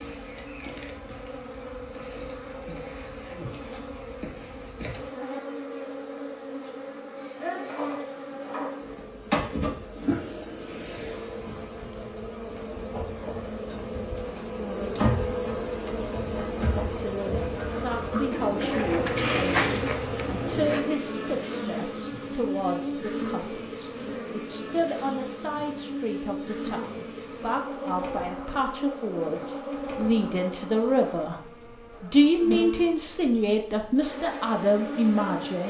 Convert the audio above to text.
Exactly how she was and turned his footsteps towards the cottage, which stood on a side street of the town, backed up by a patch of woods leading to the river. "Do you mean to insinuate that Mr. Adam imagined